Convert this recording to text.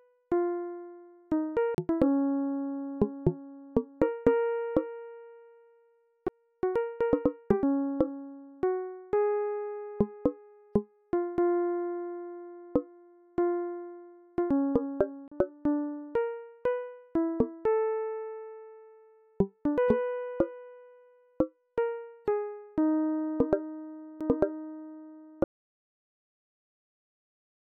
(no speech)